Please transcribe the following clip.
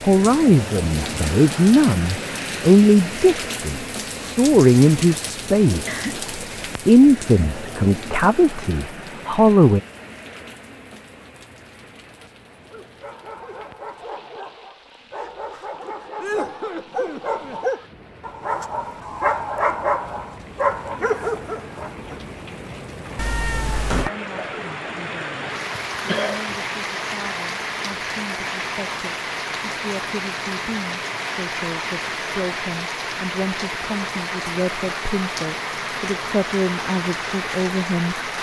Horizon there is none, only distance soaring into space. Infinite concavity hollowing. The activity being, they say, was broken and rent his conscience with red-hot pincers, but it fluttering as it stood over him